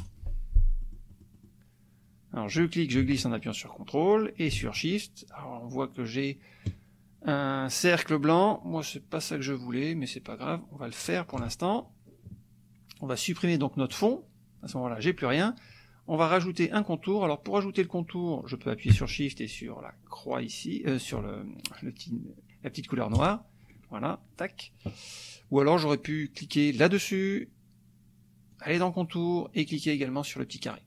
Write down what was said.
Alors je clique, je glisse en appuyant sur CTRL et sur SHIFT. Alors on voit que j'ai un cercle blanc. Moi c'est pas ça que je voulais, mais c'est pas grave, on va le faire pour l'instant. On va supprimer donc notre fond. À ce moment-là, j'ai plus rien. On va rajouter un contour. Alors pour ajouter le contour, je peux appuyer sur SHIFT et sur la croix ici, sur la petite couleur noire. Voilà, tac. Ou alors j'aurais pu cliquer là-dessus, aller dans contour et cliquer également sur le petit carré.